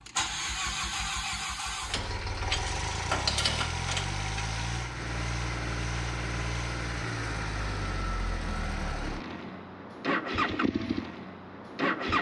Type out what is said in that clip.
(no speech)